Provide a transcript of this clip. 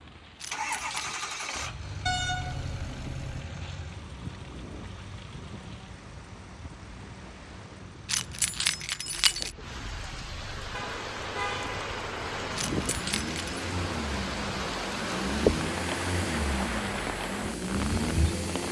(no speech)